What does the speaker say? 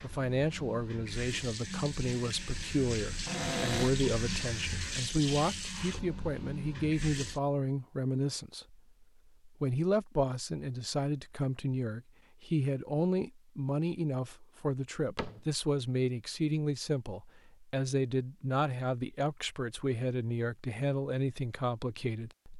The financial organization of the company was peculiar and worthy of attention. As we walked to keep the appointment, he gave me the following reminiscence. When he left Boston and decided to come to New York, he had only money enough for the trip. This was made exceedingly simple, as they did not have the experts we had in New York to handle anything complicated.